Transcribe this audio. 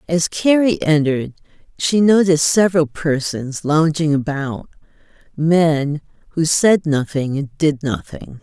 As Carrie entered, she noticed several persons lounging about, men who said nothing and did nothing.